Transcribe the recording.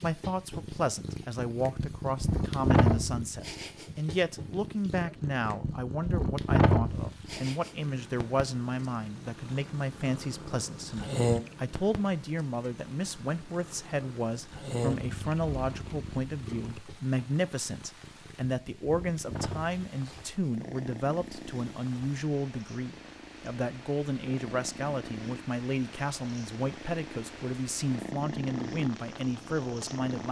My thoughts were pleasant as I walked across the common in the sunset, and yet, looking back now, I wonder what I thought of, and what image there was in my mind that could make my fancies pleasant to me. I told my dear mother that Miss Wentworth's head was, from a phrenological point of view, magnificent, and that the organs of time and tune were developed to an unusual degree. Of that golden age of rascality in which my Lady Castlemaine's white petticoats were to be seen flaunting in the wind by any frivolous-minded